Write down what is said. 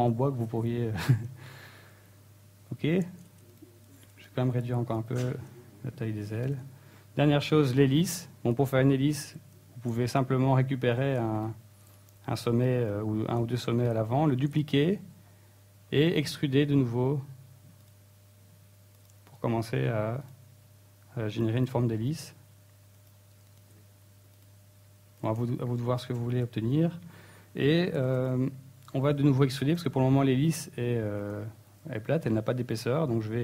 en bois que vous pourriez... OK. Je vais quand même réduire encore un peu la taille des ailes. Dernière chose, l'hélice. Bon, pour faire une hélice, vous pouvez simplement récupérer un sommet ou un ou deux sommets à l'avant, le dupliquer et extruder de nouveau pour commencer à générer une forme d'hélice. Bon, à vous de voir ce que vous voulez obtenir. Et on va de nouveau extruder parce que pour le moment l'hélice est plate, elle n'a pas d'épaisseur, donc je vais